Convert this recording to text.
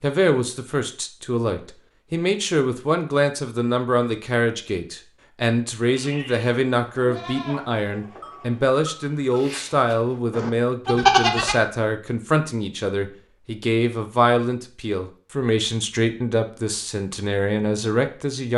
Hervé was the first to alight. He made sure with one glance of the number on the carriage gate, and, raising the heavy knocker of beaten iron, embellished in the old style with a male goat and the satyr confronting each other, he gave a violent peal. Formation straightened up this centenarian as erect as a